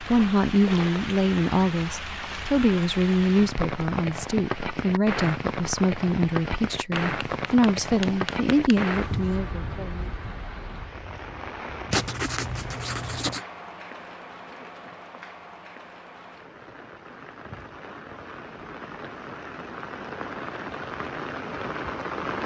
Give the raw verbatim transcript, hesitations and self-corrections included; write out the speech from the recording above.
One hot evening, late in August, Toby was reading the newspaper on the stoop, and Red Jacket was smoking under a peach tree, and I was fiddling. The Indian looked me over coldly.